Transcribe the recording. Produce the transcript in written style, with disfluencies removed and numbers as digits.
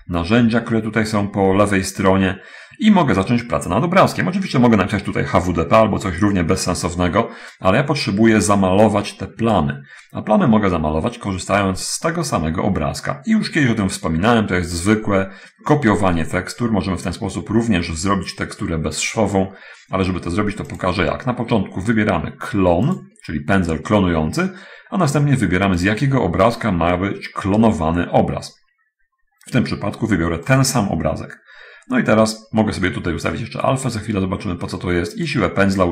narzędzia, które tutaj są po lewej stronie i mogę zacząć pracę nad obrazkiem. Oczywiście mogę napisać tutaj HWDP albo coś równie bezsensownego, ale ja potrzebuję zamalować te plany. A plany mogę zamalować korzystając z tego samego obrazka. I już kiedyś o tym wspominałem, to jest zwykłe kopiowanie tekstur. Możemy w ten sposób również zrobić teksturę bezszwową, ale żeby to zrobić, to pokażę jak. Na początku wybieramy klon, czyli pędzel klonujący, a następnie wybieramy, z jakiego obrazka ma być klonowany obraz. W tym przypadku wybiorę ten sam obrazek. No i teraz mogę sobie tutaj ustawić jeszcze alfę, za chwilę zobaczymy, po co to jest, i siłę pędzla